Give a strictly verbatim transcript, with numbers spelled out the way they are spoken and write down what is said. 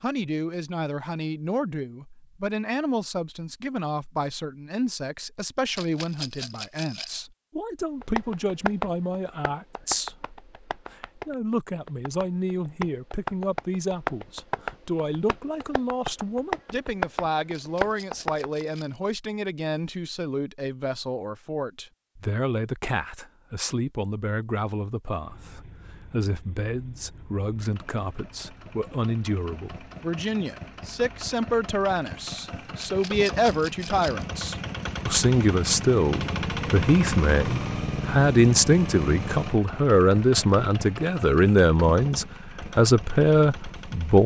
Honeydew is neither honey nor dew, but an animal substance given off by certain insects, especially when hunted by ants. Why don't people judge me by my acts? Now look at me as I kneel here, picking up these apples. Do I look like a lost woman? Dipping the flag is lowering it slightly and then hoisting it again to salute a vessel or fort. There lay the cat, asleep on the bare gravel of the path, as if beds, rugs, and carpets were unendurable. Virginia, sic semper tyrannis, so be it ever to tyrants. Singular still, the Heath May had instinctively coupled her and this man together in their minds as a pair born